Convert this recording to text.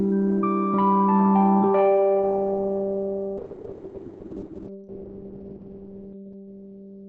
(no speech)